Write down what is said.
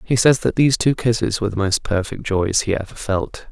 He says that these 2 kisses were the most perfect joys he ever felt.